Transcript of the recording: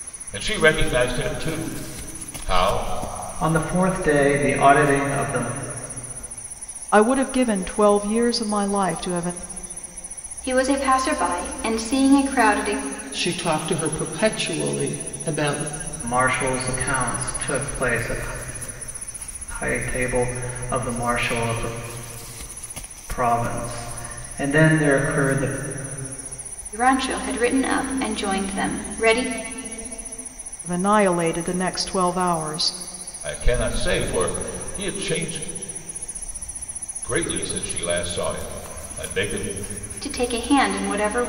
And she recognized him too. How? On the 4th day, the auditing of them. I would have given 12 years of my life to have... He was a passerby, and seeing a crowd She talked to her perpetually about... Marshal's accounts took place at the high table of the marshal of the province. And then there occurred the... Rancho had written up and joined them. Ready? Annihilated the next 12 hours. I cannot say, for he had changed greatly since she last saw him. I begged him to take a hand in whatever